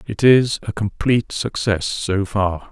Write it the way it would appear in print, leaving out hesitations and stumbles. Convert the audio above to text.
It is a complete success so far.